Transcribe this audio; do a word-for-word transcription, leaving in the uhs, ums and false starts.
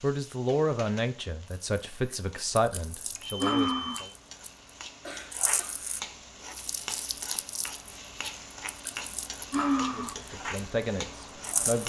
For it is the law of our nature that such fits of excitement shall always be followed. Antagonist. No